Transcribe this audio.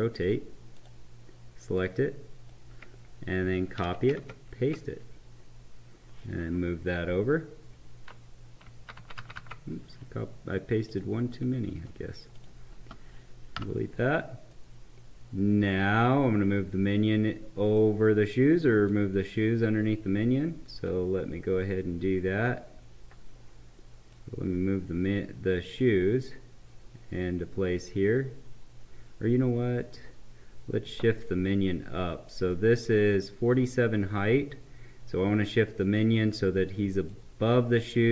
rotate, select it, and then copy it, paste it, and then move that over. Oops, I pasted one too many, I guess. Delete that. Now I'm going to move the minion over the shoes, or move the shoes underneath the minion. So let me go ahead and do that. Let me move the shoes into place here. Or you know what? Let's shift the minion up. So this is 47 height. So I want to shift the minion so that he's above the shoes.